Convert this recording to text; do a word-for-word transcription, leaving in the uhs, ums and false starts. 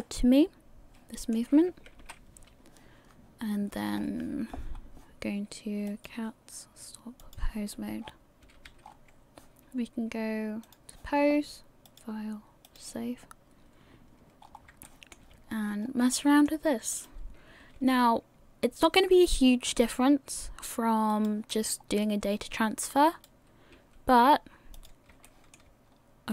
to me, this movement. And then going to cats, stop pose mode. We can go to pose, file, save, and mess around with this. Now, it's not going to be a huge difference from just doing a data transfer, but